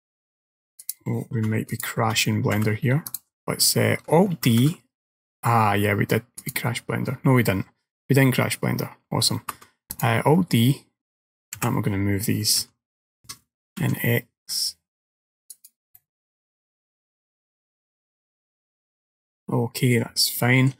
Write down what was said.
Oh, we might be crashing Blender here. Let's Alt-D. Ah, yeah, we did. We crashed Blender. No, we didn't. We didn't crash Blender. Awesome. Alt-D. And we're going to move these in X. Okay, that's fine.